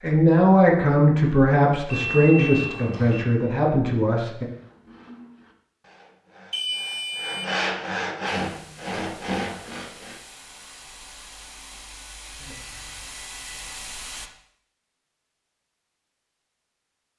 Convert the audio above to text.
And now I come to perhaps the strangest adventure that happened to us.